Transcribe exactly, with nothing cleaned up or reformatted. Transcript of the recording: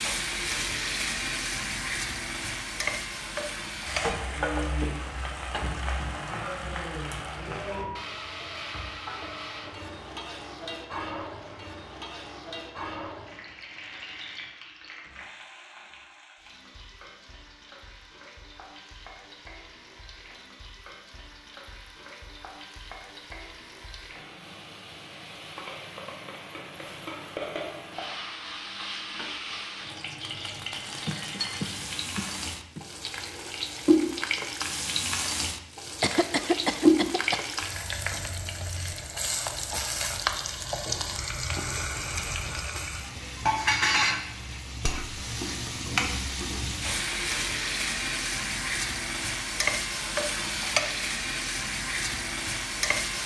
(no speech)